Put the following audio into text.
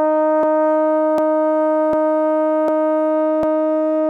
(no speech)